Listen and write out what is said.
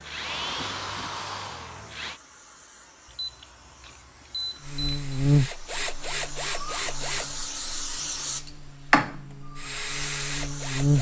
(no speech)